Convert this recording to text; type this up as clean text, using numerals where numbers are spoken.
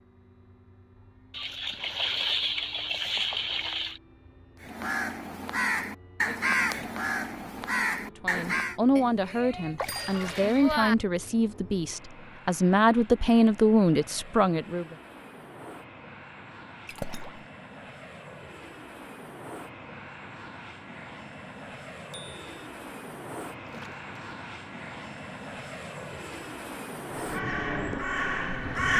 Onawandah heard him, and was there in time to receive the beast, as mad with the pain of the wound it sprung at Reuben.